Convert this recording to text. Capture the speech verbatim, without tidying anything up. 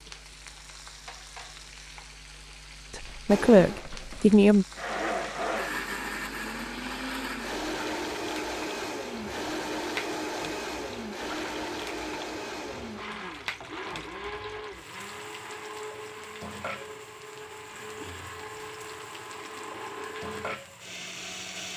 McClurg, give me your...